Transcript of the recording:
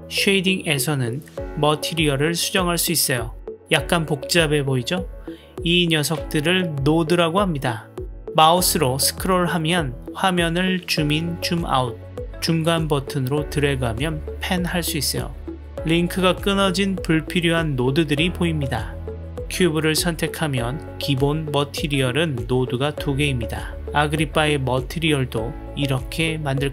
쉐이딩에서는 머티리얼을 수정할 수 있어요. 약간 복잡해 보이죠? 이 녀석들을 노드라고 합니다. 마우스로 스크롤하면 화면을 줌인, 줌아웃, 중간 버튼으로 드래그하면 팬 할 수 있어요. 링크가 끊어진 불필요한 노드들이 보입니다. 큐브를 선택하면 기본 머티리얼은 노드가 2개입니다. 아그리파의 머티리얼도 이렇게 만들